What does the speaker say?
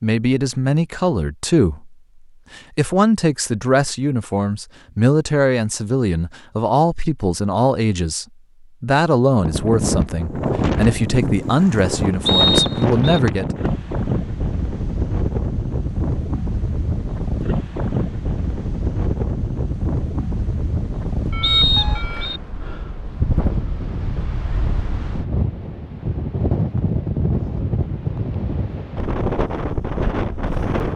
Maybe it is many-colored, too. If one takes the dress uniforms, military and civilian, of all peoples in all ages, that alone is worth something. And if you take the undress uniforms, you will never get...